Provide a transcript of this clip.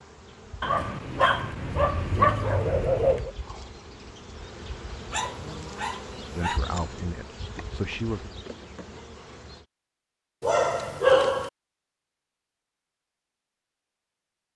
Were out in it. So she was.